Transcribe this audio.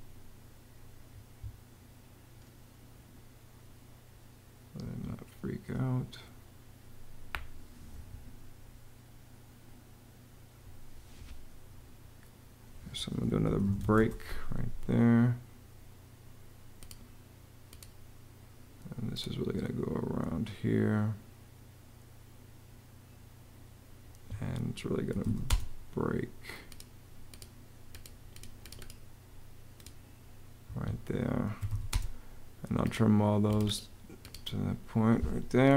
Let him not freak out. So I'm going to do another break right there. And this is really going to go around here. And it's really going to break right there. And I'll trim all those to that point right there.